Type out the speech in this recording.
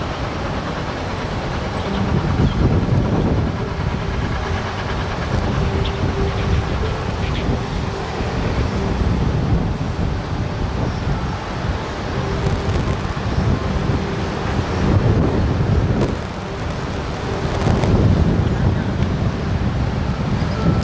(no speech)